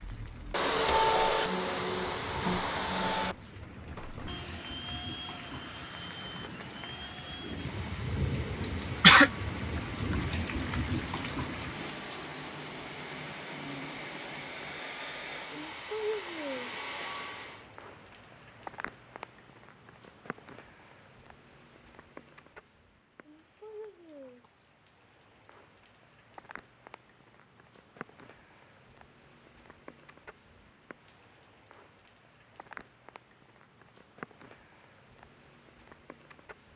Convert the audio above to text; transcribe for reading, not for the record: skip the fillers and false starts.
(no speech)